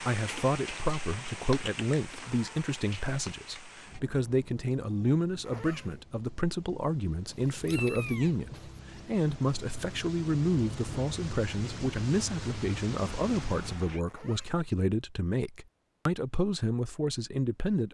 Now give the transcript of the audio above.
I have thought it proper to quote at length these interesting passages, because they contain a luminous abridgment of the principal arguments in favor of the Union, and must effectually remove the false impressions which a misapplication of other parts of the work was calculated to make. Might oppose him with forces independent